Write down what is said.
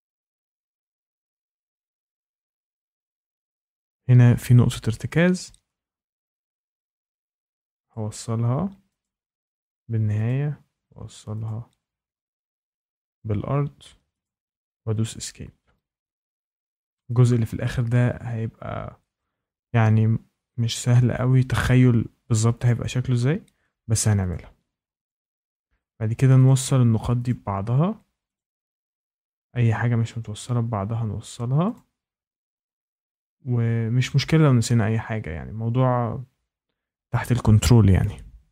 هنا في نقطة ارتكاز هوصلها بالنهاية وأوصلها بالأرض وأدوس اسكيب. الجزء اللي في الآخر ده هيبقى يعني مش سهل قوي تخيل بالظبط هيبقى شكله ازاي، بس هنعملها. بعد كده نوصل النقاط دي ببعضها، أي حاجة مش متوصلة ببعضها نوصلها، ومش مشكلة لو نسينا أي حاجة، يعني موضوع تحت الكنترول يعني.